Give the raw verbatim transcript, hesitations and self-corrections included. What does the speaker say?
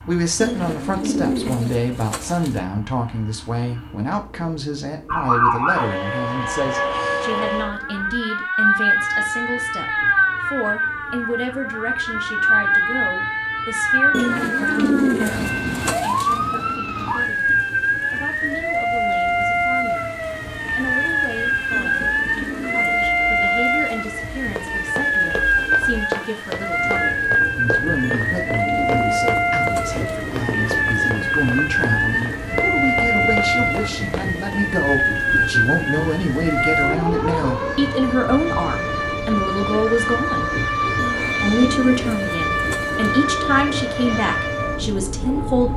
We was sitting on the front steps one day about sundown talking this way, when out comes his Aunt Polly with a letter in her hand and says, she had not, indeed, advanced a single step, for, in whatever direction she tried to go, the sphere turned round and round, and showed her feet before her. About the middle of the lane was a farmyard, and a little way farther to her cottage. The behavior and disappearance of Sepia seemed to give her little trouble. In his room, we put him to so out of his head for gladness because he was going traveling. What do we get away? She'll wish she hadn't let me go, but she won't know any way to get around it now. Eat in her own arm, and the little girl was gone, only to return again. And each time she came back, she was tenfold